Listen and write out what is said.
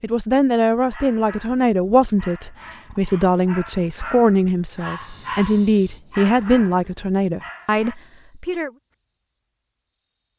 It was then that I rushed in like a tornado, wasn't it? Mr. Darling would say, scorning himself. And indeed, he had been like a tornado. Peter...